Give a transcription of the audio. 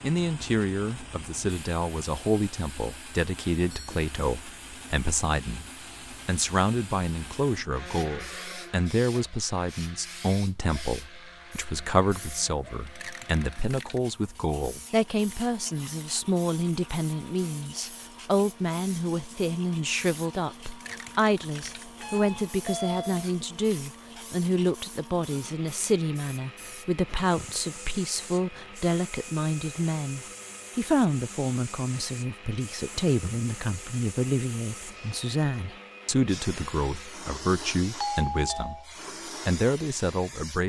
In the interior of the citadel was a holy temple dedicated to Cleito and Poseidon, and surrounded by an enclosure of gold. And there was Poseidon's own temple, which was covered with silver, and the pinnacles with gold. There came persons of small independent means, old men who were thin and shriveled up, idlers who entered because they had nothing to do, and who looked at the bodies in a silly manner, with the pouts of peaceful, delicate-minded men. He found the former commissary of police at table in the company of Olivier and Suzanne, suited to the growth of virtue and wisdom. And there they settled a brave